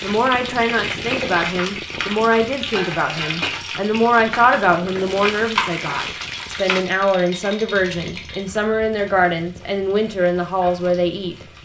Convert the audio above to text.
The more I tried not to think about him, the more I did think about him, and the more I thought about him, the more nervous I got. Spend an hour in some diversion, in summer in their gardens, and in winter in the halls where they eat.